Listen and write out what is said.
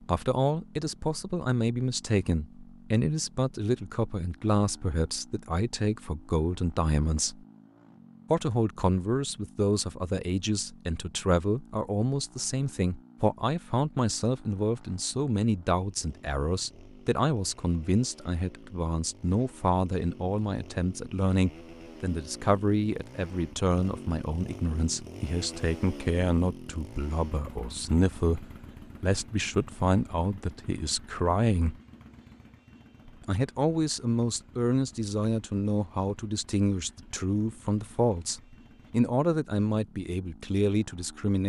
After all, it is possible I may be mistaken, and it is but a little copper and glass perhaps that I take for gold and diamonds. For to hold converse with those of other ages and to travel are almost the same thing, for I found myself involved in so many doubts and errors that I was convinced I had advanced no farther in all my attempts at learning than the discovery at every turn of my own ignorance. He has taken care not to blubber or sniffle, lest we should find out that he is crying. I had always a most earnest desire to know how to distinguish the true from the false, in order that I might be able clearly to discriminate